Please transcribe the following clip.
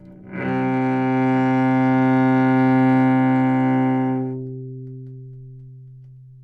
(no speech)